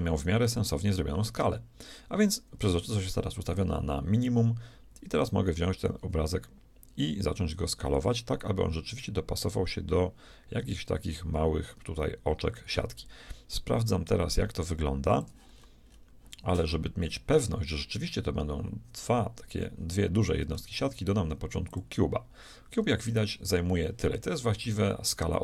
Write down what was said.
miał w miarę sensownie zrobioną skalę. A więc przezroczystość jest teraz ustawiona na minimum i teraz mogę wziąć ten obrazek i zacząć go skalować, tak aby on rzeczywiście dopasował się do jakichś takich małych tutaj oczek siatki. Sprawdzam teraz, jak to wygląda, ale żeby mieć pewność, że rzeczywiście to będą dwie duże jednostki siatki, dodam na początku cube'a. Cube, jak widać, zajmuje tyle. To jest właściwa skala